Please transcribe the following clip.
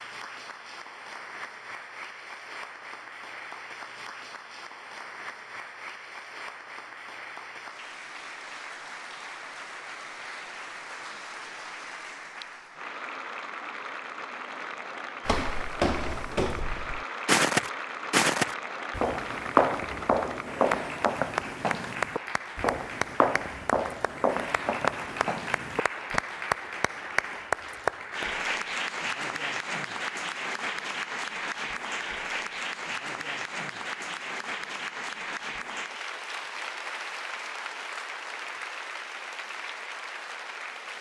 (no speech)